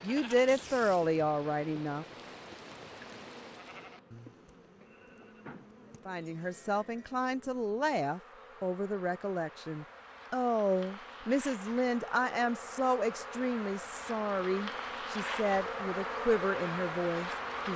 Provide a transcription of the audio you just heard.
You did it thoroughly, all right enough. Finding herself inclined to laugh over the recollection. "Oh, Mrs. Lynde, I am so extremely sorry," she said with a quiver in her voice.